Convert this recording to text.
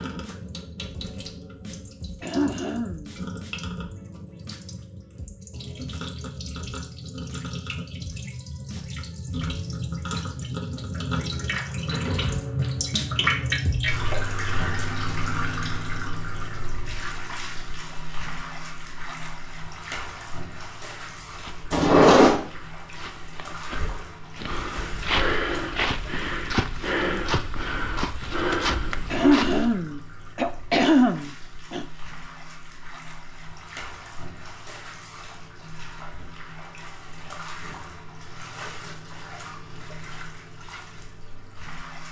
(no speech)